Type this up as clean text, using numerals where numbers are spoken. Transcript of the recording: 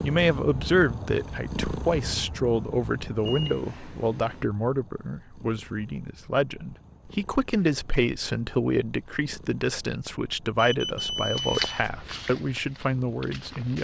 You may have observed that I twice strolled over to the window while Dr. Mortimer was reading his legend. He quickened his pace until we had decreased the distance which divided us by about half, that we should find the words in